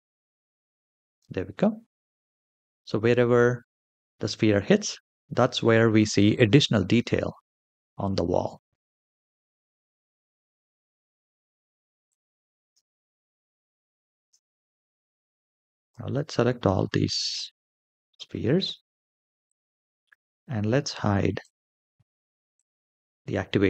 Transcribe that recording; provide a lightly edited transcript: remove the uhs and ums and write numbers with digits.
There we go. So wherever the sphere hits, that's where we see additional detail on the wall. Now let's select all these spheres and let's hide the activation